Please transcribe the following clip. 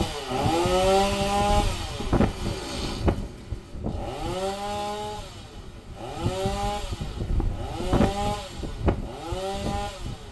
(no speech)